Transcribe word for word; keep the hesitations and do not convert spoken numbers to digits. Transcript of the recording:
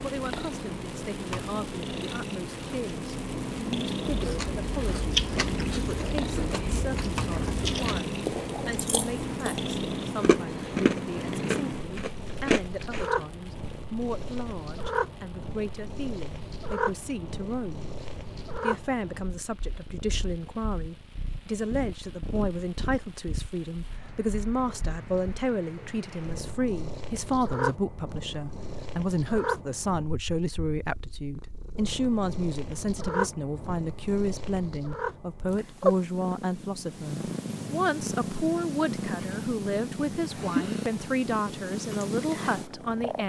but they were constantly stating their argument with the utmost clearness, to figures and apologies, to put cases and circumstances required, and to relate facts, sometimes briefly and succinctly, and at other times more at large and with greater feeling, they proceed to Rome. The affair becomes a subject of judicial inquiry. It is alleged that the boy was entitled to his freedom because his master had voluntarily treated him as free. His father was a book publisher and was in hopes that the son would show literary aptitude. In Schumann's music, the sensitive listener will find a curious blending of poet, bourgeois and philosopher. Once a poor woodcutter who lived with his wife and three daughters in a little hut on the